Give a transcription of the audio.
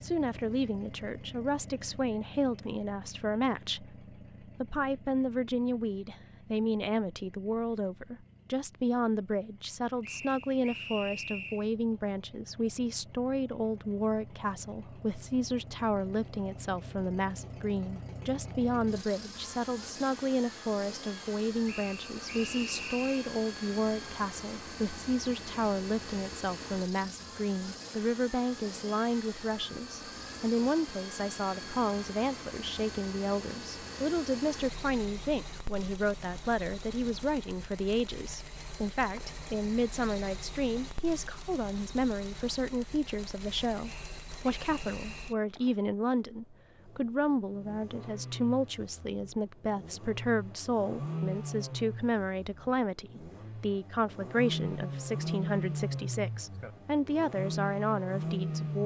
Soon after leaving the church, a rustic swain hailed me and asked for a match. The pipe and the Virginia weed, they mean amity the world over. Just beyond the bridge, settled snugly in a forest of waving branches, we see storied old Warwick Castle, with Caesar's Tower lifting itself from the massive green. Just beyond the bridge, settled snugly in a forest of waving branches, we see storied old Warwick Castle, with Caesar's Tower lifting itself from the massive green. The riverbank is lined with rushes, and in one place I saw the prongs of antlers shaking the elders. Little did Mr. Twining think, when he wrote that letter, that he was writing for the ages. In fact, in Midsummer Night's Dream, he has called on his memory for certain features of the show. What capital, were it even in London, could rumble around it as tumultuously as Macbeth's perturbed soul, is to commemorate a calamity, the conflagration of 1666, and the others are in honor of deeds of war.